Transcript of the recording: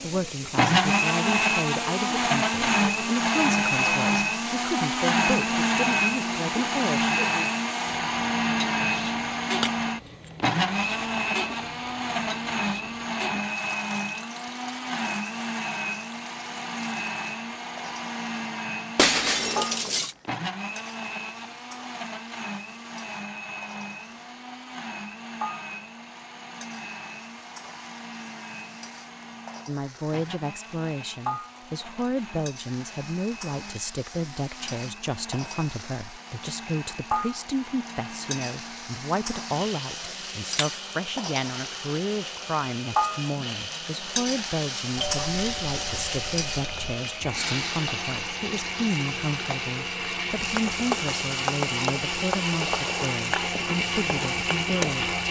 The working classes were driving trade out of the country, and the consequence was we couldn't build boats which didn't leak like an oil spill. My voyage of exploration, those horrid Belgians had no right to stick their deck chairs just in front of her. They'd just go to the priest and confess, you know, and wipe it all out, and start fresh again on a career of crime next morning. Those horrid Belgians had no right to stick their deck chairs just in front of her. It was clean and comfortable, but the cantankerous old lady made the porter mop the floor, and fidgeted and worried.